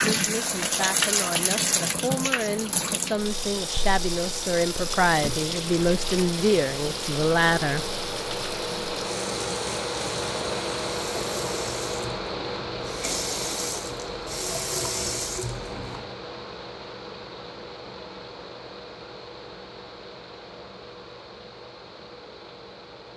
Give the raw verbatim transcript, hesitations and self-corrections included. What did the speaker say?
business is backing or enough for the former, and something of shabbiness or impropriety would be most endearing to the latter.